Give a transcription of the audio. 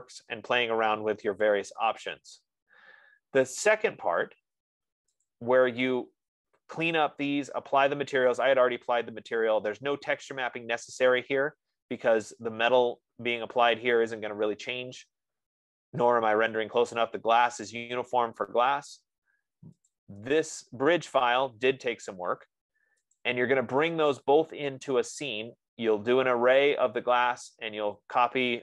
and playing around with your various options. The second part, where you clean up these, apply the materials. I had already applied the material. There's no texture mapping necessary here because the metal being applied here isn't going to really change, nor am I rendering close enough. The glass is uniform for glass. This bridge file did take some work, and you're going to bring those both into a scene. You'll do an array of the glass and you'll copy